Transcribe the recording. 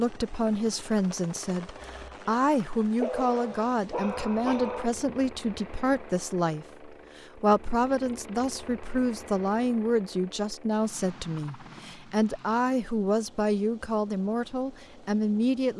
looked upon his friends and said, I, whom you call a god, am commanded presently to depart this life, while Providence thus reproves the lying words you just now said to me. And I, who was by you called immortal, am immediately